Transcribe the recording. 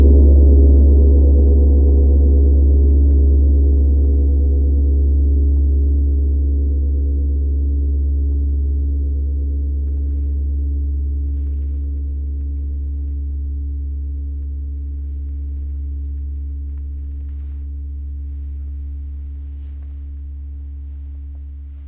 (no speech)